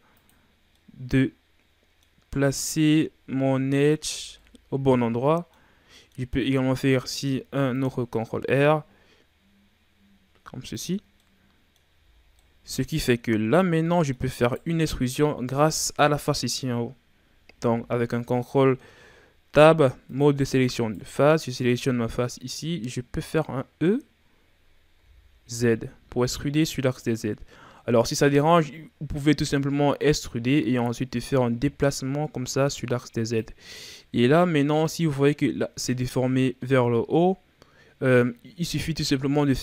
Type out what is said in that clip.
de placer mon edge au bon endroit. Je peux également faire ici un autre CTRL-R, comme ceci. Ce qui fait que là, maintenant, je peux faire une extrusion grâce à la face ici en haut. Donc, avec un CTRL-Tab, mode de sélection de face, je sélectionne ma face ici. Je peux faire un EZ pour extruder sur l'axe des Z. Alors, si ça dérange, vous pouvez tout simplement extruder et ensuite faire un déplacement comme ça sur l'axe des Z. Et là, maintenant, si vous voyez que c'est déformé vers le haut, il suffit tout simplement de